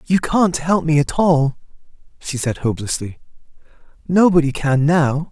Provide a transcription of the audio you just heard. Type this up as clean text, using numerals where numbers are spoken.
You can't help me at all, she said hopelessly. Nobody can now.